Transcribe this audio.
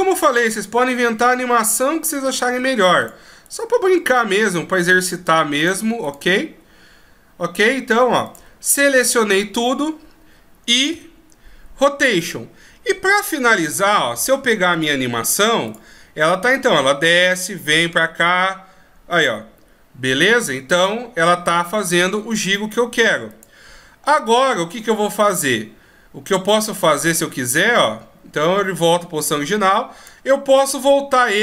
Como eu falei, vocês podem inventar a animação que vocês acharem melhor. Só para brincar mesmo, para exercitar mesmo, ok? Ok, então, ó, selecionei tudo e rotation. E para finalizar, ó, se eu pegar a minha animação, ela tá, então, ela desce, vem para cá, aí, ó, beleza? Então, ela tá fazendo o giro que eu quero. Agora, o que eu vou fazer? O que eu posso fazer, se eu quiser, ó, então ele volta à posição original, eu posso voltar ele